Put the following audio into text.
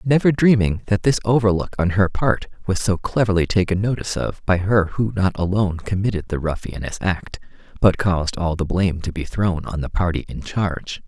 never dreaming that this overlook on her part was so cleverly taken notice of by her who not alone committed the ruffianous act, but caused all the blame to be thrown on the party in charge.